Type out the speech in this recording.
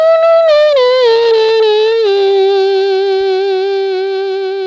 (no speech)